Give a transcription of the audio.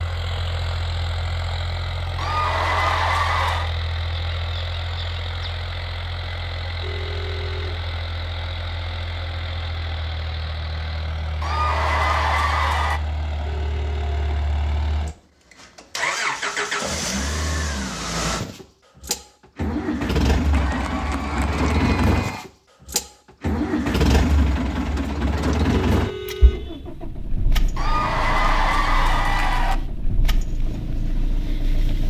(no speech)